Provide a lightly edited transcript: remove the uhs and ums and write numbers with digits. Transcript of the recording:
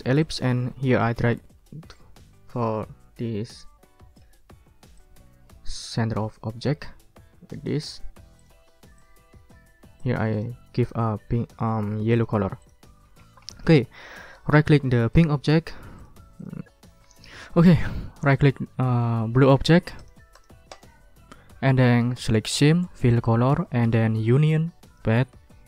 ellipse, and here I drag for this center of object like this. Here I give a pink yellow color. Okay, right click the pink object. Okay, right click blue object, and then select Shim, fill color, and then union path,